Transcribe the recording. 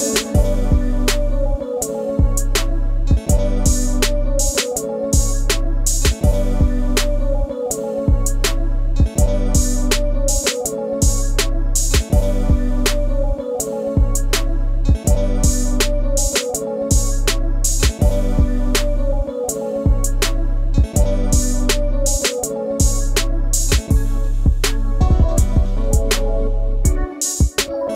(no speech)